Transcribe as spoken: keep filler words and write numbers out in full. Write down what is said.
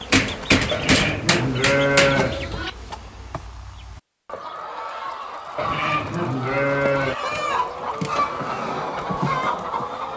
(no speech)